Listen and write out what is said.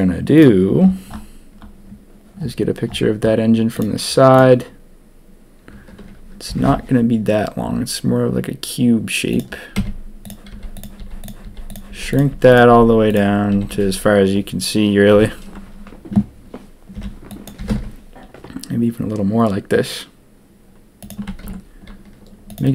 going to do is get a picture of that engine from the side. It's not going to be that long. It's more of like a cube shape. Shrink that all the way down to as far as you can see, really. Maybe even a little more like this.